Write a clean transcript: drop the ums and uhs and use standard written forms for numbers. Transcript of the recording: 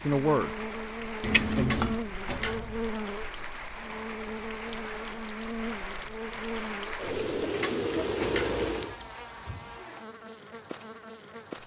gonna work.